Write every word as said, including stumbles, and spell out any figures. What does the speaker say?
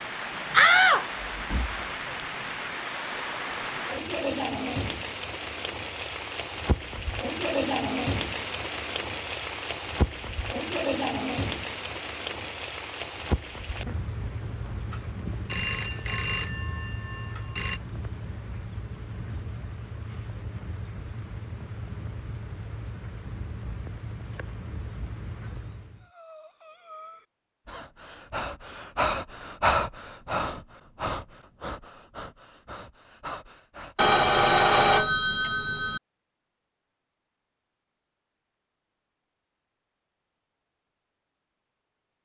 (no speech)